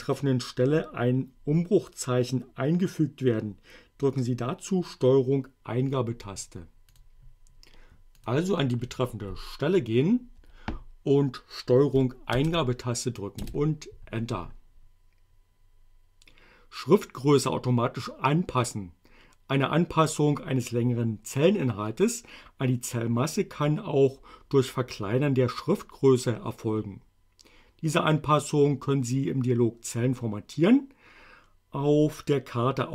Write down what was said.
betreffenden Stelle ein Umbruchzeichen eingefügt werden. Drücken Sie dazu STRG Eingabetaste. Also an die betreffende Stelle gehen und STRG Eingabetaste drücken und Enter. Schriftgröße automatisch anpassen. Eine Anpassung eines längeren Zelleninhaltes an die Zellmasse kann auch durch Verkleinern der Schriftgröße erfolgen. Diese Anpassung können Sie im Dialog Zellen formatieren auf der Karte